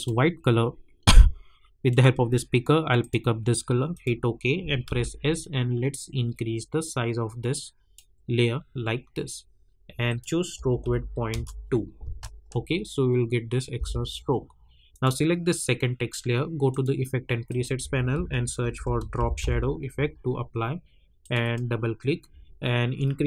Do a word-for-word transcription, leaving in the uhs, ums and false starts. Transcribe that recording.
white color. With the help of this picker, I'll pick up this color, hit OK and press S, and let's increase the size of this layer like this and choose stroke width zero point two. Okay, so we'll get this extra stroke. Now select this second text layer, go to the effect and presets panel and search for drop shadow effect to apply and double click and increase